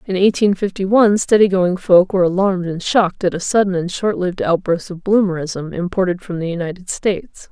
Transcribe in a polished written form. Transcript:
In 1851, steady-going folk were alarmed and shocked at a sudden and short-lived outburst of bloomerism imported from the United States.